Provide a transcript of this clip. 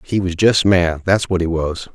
He was just mad, that's what he was.